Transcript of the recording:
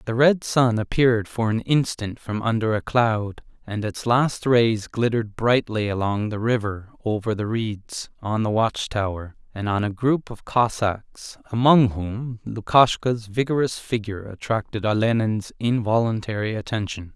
The red sun appeared for an instant from under a cloud, and its last rays glittered brightly along the river, over the reeds, on the watchtower, and on a group of Cossacks, among whom Lukashka's vigorous figure attracted Olenin's involuntary attention.